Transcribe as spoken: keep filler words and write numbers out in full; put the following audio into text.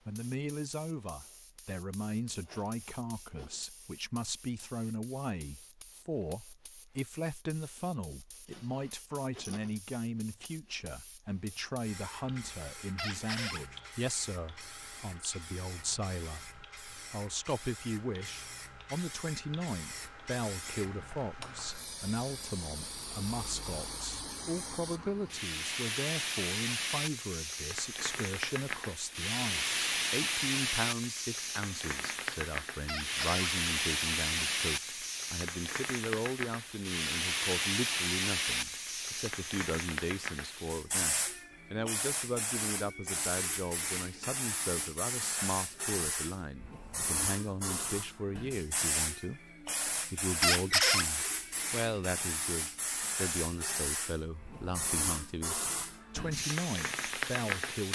When the meal is over, there remains a dry carcass which must be thrown away, for, if left in the funnel, it might frighten any game in future and betray the hunter in his ambush. "Yes, sir," answered the old sailor. "I'll stop if you wish." On the twenty-ninth, Bell killed a fox, an Altamont, a musk ox. All probabilities were therefore in favour of this excursion across the ice. Eighteen pounds six ounces, said our friend, rising and taking down his coat. I had been sitting there all the afternoon and had caught literally nothing, except a few dozen dace and a score of gnats, and I was just about giving it up as a bad job when I suddenly felt a rather smart pull at the line. You can hang on and fish for a year if you want to. It will be all the same. Well, that is good, said the honest old fellow, laughing heartily. twenty-ninth, Bell killed